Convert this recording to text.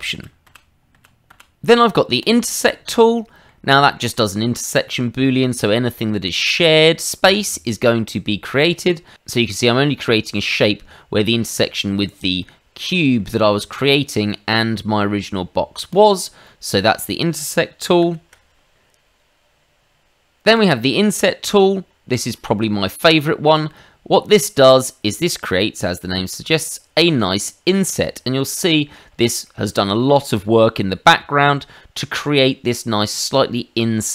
option. Then I've got the intersect tool. Now that just does an intersection boolean, so anything that is shared space is going to be created. So you can see I'm only creating a shape where the intersection with the cube that I was creating and my original box was. So that's the intersect tool. Then we have the inset tool. This is probably my favorite one. What this does is this creates, as the name suggests, a nice inset, and you'll see this has done a lot of work in the background to create this nice slightly inset